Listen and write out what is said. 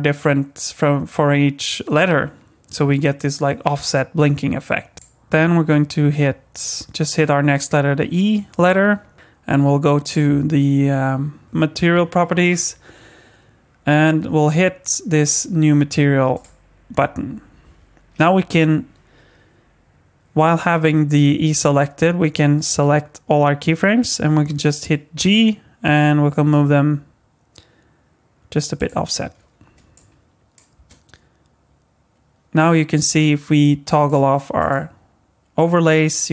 different for each letter. So we get this like offset blinking effect. Then we're going to just hit our next letter, the E letter, and we'll go to the material properties, and we'll hit this new material button. Now we can, while having the E selected, we can select all our keyframes, and we can just hit G and we can move them just a bit offset. Now you can see if we toggle off our overlays,